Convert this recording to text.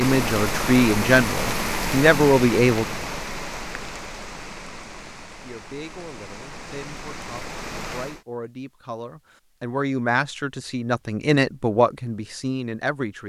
image of a tree in general, you never will be able to. You're big or little, thin or tough, a bright or a deep color, and where you master to see nothing in it but what can be seen in every tree.